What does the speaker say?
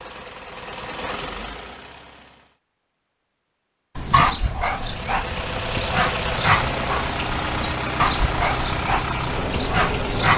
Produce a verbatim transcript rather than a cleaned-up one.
(no speech)